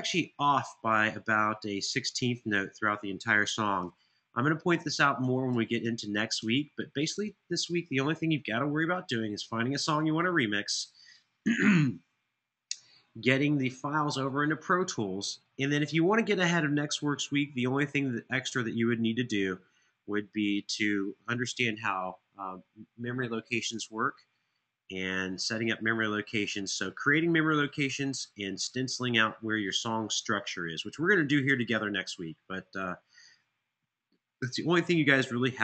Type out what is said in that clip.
actually off by about a 16th note throughout the entire song. I'm going to point this out more when we get into next week, but basically this week the only thing you've got to worry about doing is finding a song you want to remix, getting the files over into Pro Tools, and then if you want to get ahead of next work's week, the only thing extra that you would need to do would be to understand how memory locations work and setting up memory locations. So creating memory locations and stenciling out where your song structure is, which we're going to do here together next week. But that's the only thing you guys really have